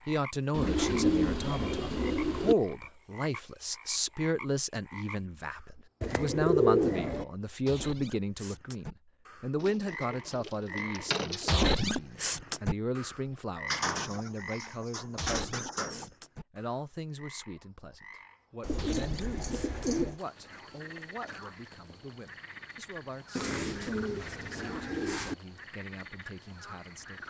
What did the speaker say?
He ought to know that she's a mere automaton, cold, lifeless, spiritless, and even vapid. It was now the month of April, and the fields were beginning to look green, and the wind had got itself out of the east in the salt evening, and the early spring flowers were showing their bright colours in the parsonage garden, and all things were sweet and pleasant. What would the men do? What would become of the women? Miss Robarts took this to see to, said he, getting up and taking his hat and stick.